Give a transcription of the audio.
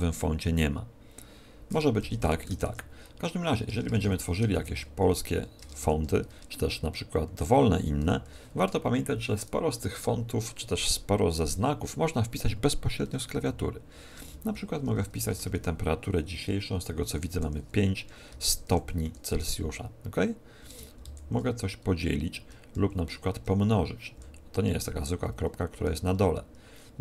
w foncie nie ma. Może być i tak, i tak. W każdym razie, jeżeli będziemy tworzyli jakieś polskie fonty, czy też na przykład dowolne inne, warto pamiętać, że sporo z tych fontów, czy też sporo ze znaków można wpisać bezpośrednio z klawiatury. Na przykład mogę wpisać sobie temperaturę dzisiejszą, z tego co widzę mamy 5 stopni Celsjusza. OK? Mogę coś podzielić lub na przykład pomnożyć. To nie jest taka zwykła kropka, która jest na dole.